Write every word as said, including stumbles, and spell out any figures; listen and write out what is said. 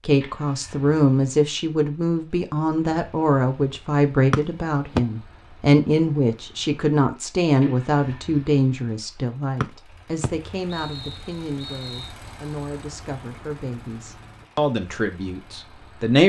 Kate crossed the room as if she would move beyond that aura which vibrated about him, and in which she could not stand without a too dangerous delight. As they came out of the pinyon grove, Honora discovered her babies. Called them tributes. The neighbor